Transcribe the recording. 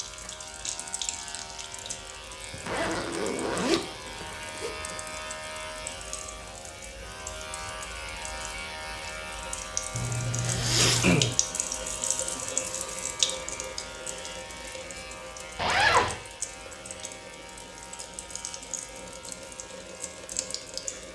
(no speech)